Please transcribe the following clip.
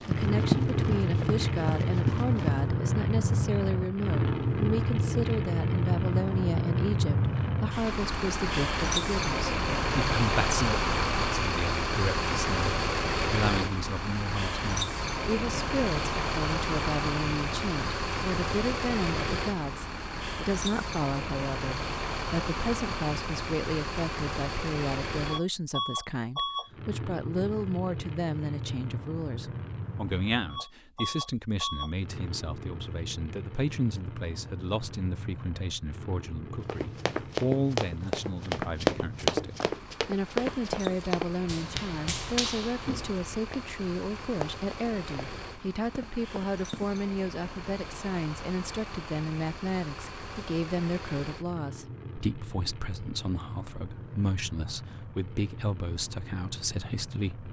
The connection between a fish god and a palm god is not necessarily remote when we consider that in Babylonia and Egypt, a harvest was the gift of the gods. That's not the correct allowing himself more harsh now. Evil spirits, according to a Babylonian chant, were the bitter venom of the gods. It does not follow, however, that the peasant class was greatly affected by periodic revolutions of this kind, which brought little more to them than a change of rulers. On going out, the assistant commissioner made to himself the observation that the patrons of the place had lost in the frequentation of fraudulent cookery all their national and private characteristics. In a fragmentary Babylonian time, there is a reference to a sacred tree or bush at Eridu. He taught the people how to form and use alphabetic signs and instructed them in mathematics. He gave them their code of laws. Deep-voiced presence on the hearthrug, motionless, with big elbows stuck out, said hastily,